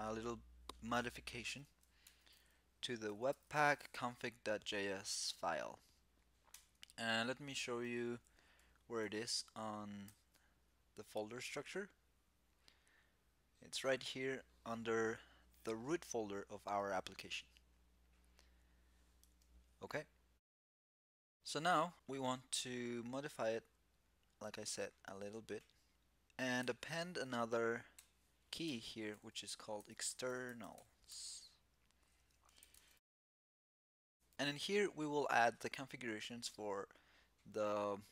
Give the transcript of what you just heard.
a little modification to the webpack config.js file. And let me show you where it is on the folder structure. It's right here under the root folder of our application. Okay, so now we want to modify it, like I said, a little bit, and append another key here which is called externals. And in here we will add the configurations for the